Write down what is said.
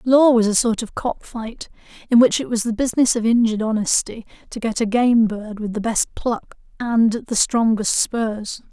Law was a sort of cockfight, in which it was the business of injured honesty to get a game bird with the best pluck and the strongest spurs.